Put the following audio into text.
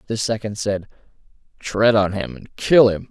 The second said, "Tread on him and kill him."